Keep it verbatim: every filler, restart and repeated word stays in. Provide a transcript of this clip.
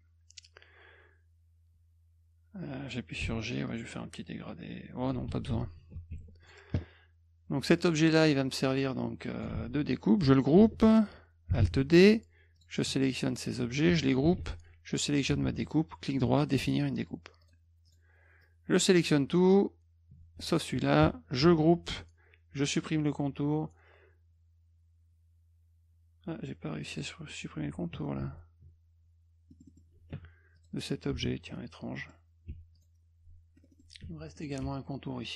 Euh, j'appuie sur G, ouais, je vais faire un petit dégradé. Oh non, pas besoin. Donc cet objet-là, il va me servir donc euh, de découpe. Je le groupe, Alt D, je sélectionne ces objets, je les groupe, je sélectionne ma découpe, clic droit, définir une découpe. Je sélectionne tout, sauf celui-là, je groupe, je supprime le contour. Ah, j'ai pas réussi à supprimer le contour là. De cet objet, tiens, étrange. Il me reste également un contour ici.